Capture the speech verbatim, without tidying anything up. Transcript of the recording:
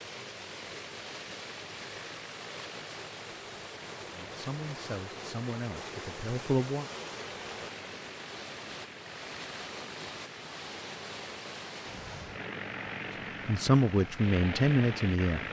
Someone sells to someone else with a pail full of what? And some of which remain ten minutes in the air.